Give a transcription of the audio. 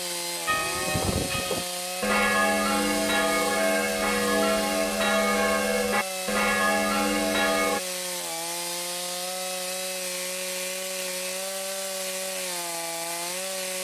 (no speech)